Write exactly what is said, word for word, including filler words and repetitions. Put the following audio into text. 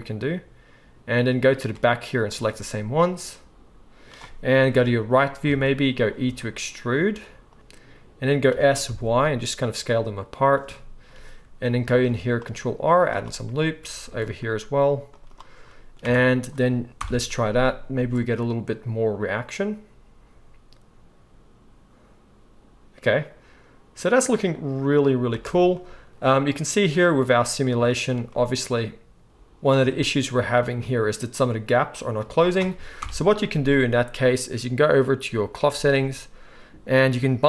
we can do. And then go to the back here and select the same ones. And go to your right view maybe, go E to extrude. And then go S, Y, and just kind of scale them apart. And then go in here, Control R, add in some loops over here as well. And then let's try that. Maybe we get a little bit more reaction. Okay, so that's looking really, really cool. Um, you can see here with our simulation, obviously, one of the issues we're having here is that some of the gaps are not closing. So what you can do in that case is you can go over to your cloth settings and you can